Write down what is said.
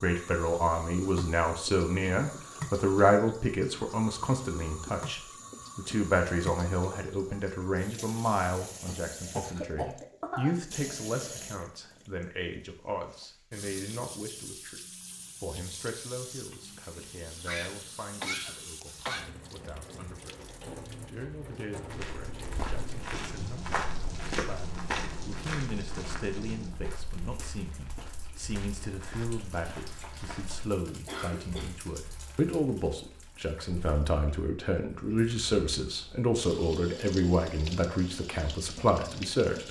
Great Federal Army was now so near that the rival pickets were almost constantly in touch. The 2 batteries on the hill had opened at a range of a mile on Jackson's infantry. Youth takes less account than age of odds, and they did not wish to retreat. For him stretched low hills, covered here and there with fine groups of oak or pine, without undergrowth. During all the days of deliberation, Jackson fixed nothing. But, looking the minister steadily in the face but not seeing him, seeing instead of field of battle, he stood slowly, biting each word. With all the bustle, Jackson found time to attend religious services and also ordered every wagon that reached the camp with supplies to be searched.